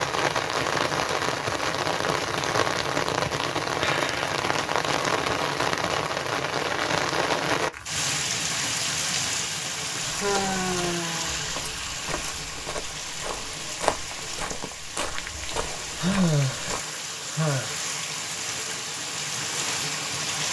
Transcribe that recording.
(no speech)